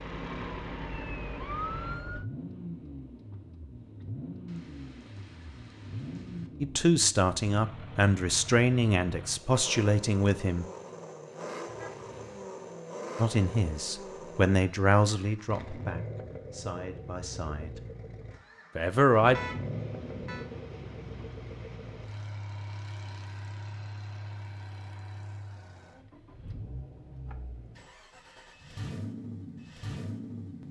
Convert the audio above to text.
He too starting up and restraining and expostulating with him. Not in his, when they drowsily dropped back side by side. If ever I...